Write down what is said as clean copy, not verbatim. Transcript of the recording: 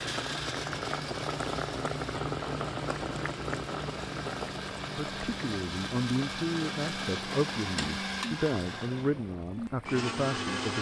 Particularly on the interior aspects of the Unity, she died and ridden on after the fashions of the